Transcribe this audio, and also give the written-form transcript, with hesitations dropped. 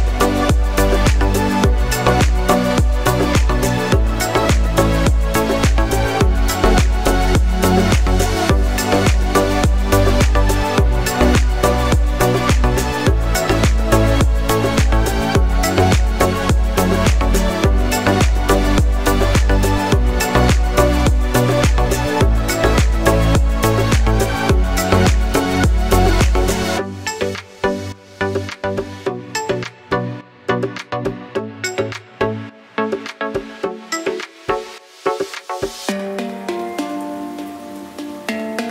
(no speech)